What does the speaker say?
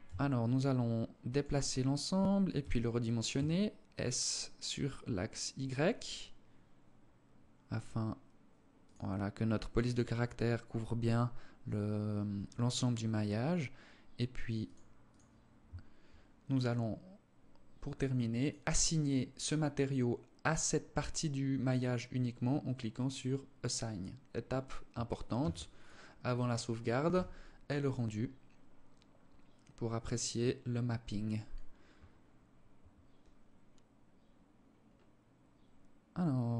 Alors nous allons déplacer l'ensemble et puis le redimensionner, S sur l'axe Y, afin voilà, que notre police de caractère couvre bien l'ensemble du maillage. Et puis nous allons, pour terminer, assigner ce matériau à cette partie du maillage uniquement en cliquant sur Assign. Étape importante avant la sauvegarde et le rendu pour apprécier le mapping. Alors